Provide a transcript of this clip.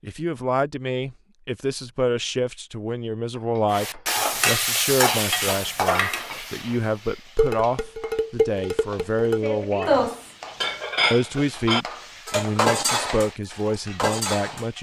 If you have lied to me, if this is but a shift to win your miserable life, rest assured, Master Ashburn, that you have but put off the day for a very little while. He rose to his feet, and when next he spoke, his voice had blown back much